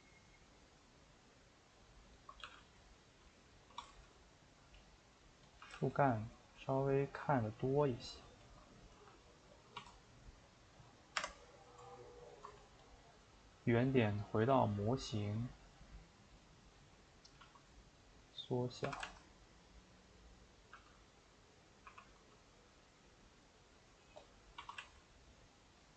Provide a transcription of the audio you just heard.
树干稍微看得多一些。原点回到模型，缩小。